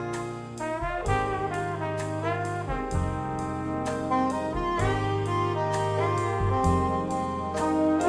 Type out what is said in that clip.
(no speech)